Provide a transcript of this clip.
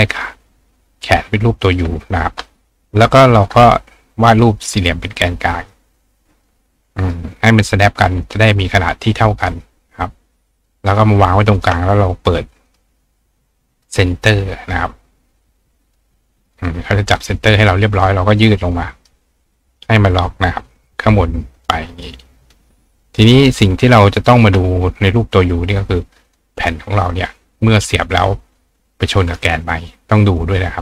ค่ะแขนเป็นรูปตัวยูนะครับแล้วก็เราก็วาดรูปสี่เหลี่ยมเป็นแกนกลางให้มันสแนปกันจะได้มีขนาดที่เท่ากันครับแล้วก็มาวางไว้ตรงกลางแล้วเราเปิดเซนเตอร์นะครับเขาจะจับเซนเตอร์ให้เราเรียบร้อยเราก็ยืดลงมาให้มันล็อกนะครับข้างบนไปอย่างนี้ทีนี้สิ่งที่เราจะต้องมาดูในรูปตัวยูนี่ก็คือแผ่นของเราเนี่ยเมื่อเสียบแล้วไปชนกับแกนไหมต้องดูด้วยนะครับ